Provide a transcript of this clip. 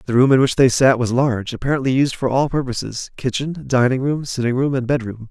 The room in which they sat was large, apparently used for all purposes: kitchen, dining room, sitting room, and bedroom.